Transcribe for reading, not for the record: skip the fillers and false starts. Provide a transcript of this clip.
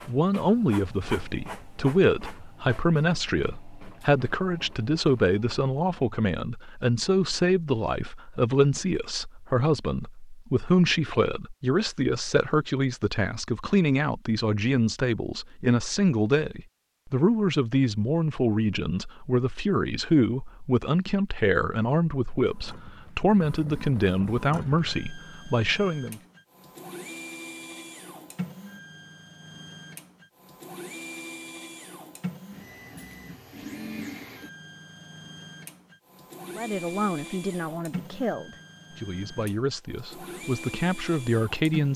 One only of the 50, to wit, Hypermnestra, had the courage to disobey this unlawful command, and so saved the life of Lynceus, her husband, with whom she fled. Eurystheus set Hercules the task of cleaning out these Augean stables in a single day. The rulers of these mournful regions were the Furies who, with unkempt hair and armed with whips, tormented the condemned without mercy by showing them let it alone if he did not want to be killed. Hercules by Eurystheus was the capture of the Arcadian